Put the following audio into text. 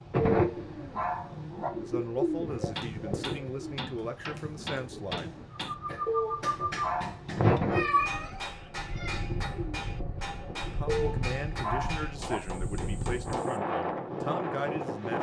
As unruffled as if he'd been sitting listening to a lecture from the Sandslide. Possible command, condition, or decision that would be placed in front of him, Tom guided his